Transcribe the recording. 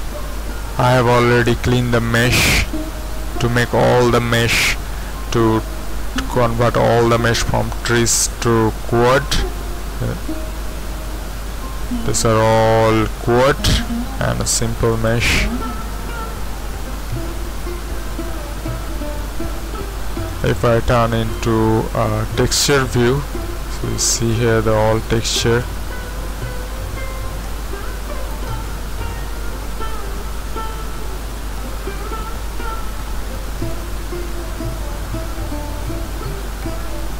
I have already cleaned the mesh to make all the mesh, to convert all the mesh from trees to quad. These are all quad and a simple mesh. If I turn into a texture view, so you see here the all texture.